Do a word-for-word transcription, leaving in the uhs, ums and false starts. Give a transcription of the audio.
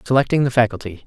Selecting the faculty.